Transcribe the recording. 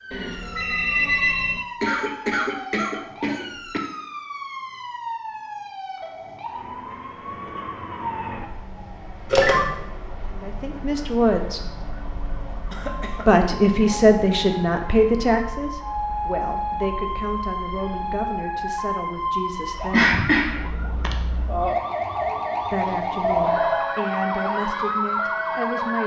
I think Mr. Woods. But if he said they should not pay the taxes, well, they could count on the Roman governor to settle with Jesus then. That afternoon, and I must admit I was mighty